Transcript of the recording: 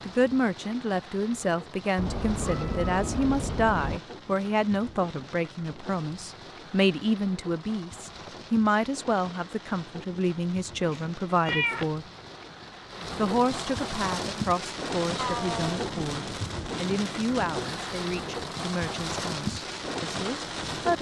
The good merchant, left to himself, began to consider that as he must die, for he had no thought of breaking a promise, made even to a beast, he might as well have the comfort of leaving his children provided for. The horse took a path across the forest of his own accord, and in a few hours they reached the merchant's house. This was but